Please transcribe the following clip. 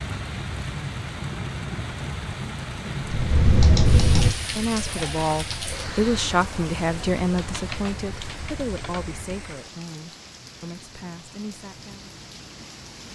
And as for the ball, it was shocking to have dear Emma disappointed, but they would all be safer at home. Moments passed, and he sat down.